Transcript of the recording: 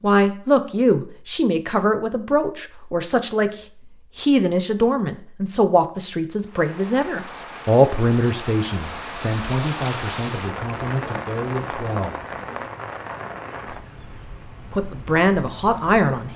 Why, look you, she may cover it with a brooch, or such like heathenish adornment, and so walk the streets as brave as ever. All perimeter stations, send 25% of your complement to Area 12. Put the brand of a hot iron on